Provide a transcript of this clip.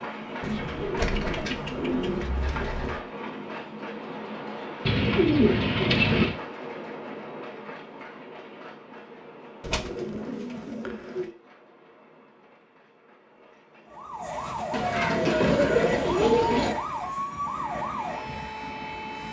(no speech)